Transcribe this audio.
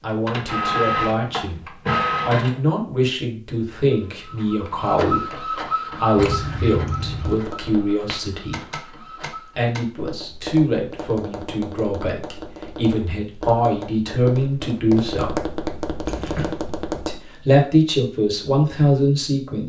I wanted to oblige him. I did not wish him to think me a coward. I was filled with curiosity, and it was too late for me to draw back, even had I determined to do so. Left each of us 1,000 sequins.